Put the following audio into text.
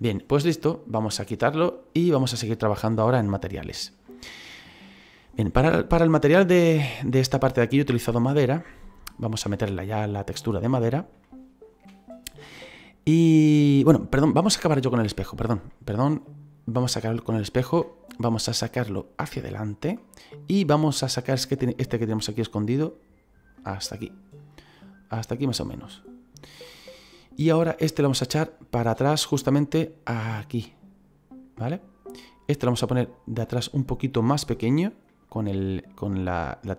Bien, pues listo, vamos a quitarlo y vamos a seguir trabajando ahora en materiales. Bien, para el material de esta parte de aquí he utilizado madera. Vamos a meterle ya la textura de madera. Y bueno, perdón, vamos a acabar yo con el espejo, perdón. Vamos a acabar con el espejo, vamos a sacarlo hacia adelante y vamos a sacar este que tenemos aquí escondido hasta aquí más o menos. Y ahora este lo vamos a echar para atrás justamente aquí, ¿vale? Este lo vamos a poner de atrás un poquito más pequeño con la